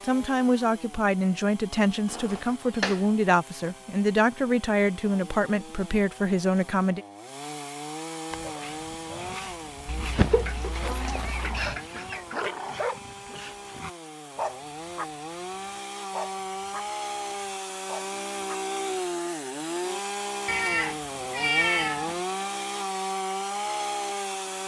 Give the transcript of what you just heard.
Some time was occupied in joint attentions to the comfort of the wounded officer, and the doctor retired to an apartment prepared for his own accommodation.